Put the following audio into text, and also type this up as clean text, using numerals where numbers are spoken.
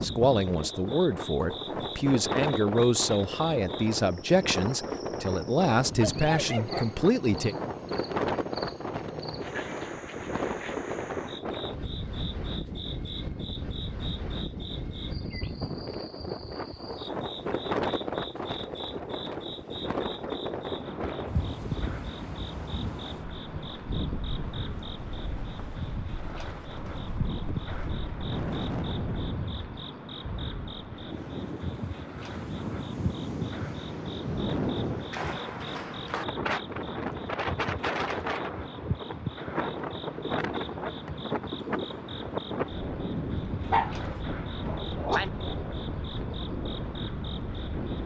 Squalling was the word for it. Pugh's anger rose so high at these objections, till at last his passion completely